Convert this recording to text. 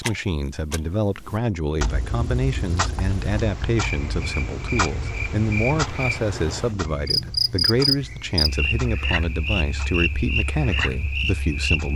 Advanced machines have been developed gradually by combinations and adaptations of simple tools, and the more a process is subdivided, the greater is the chance of hitting upon a device to repeat mechanically the few simple